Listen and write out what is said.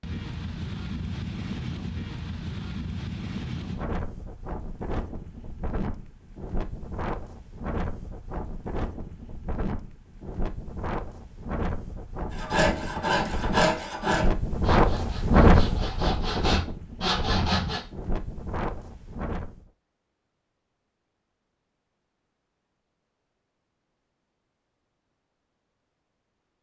(no speech)